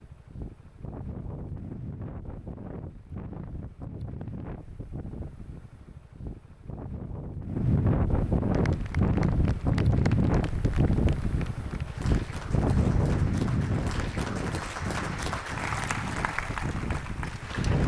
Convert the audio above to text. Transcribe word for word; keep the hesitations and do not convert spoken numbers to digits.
(no speech)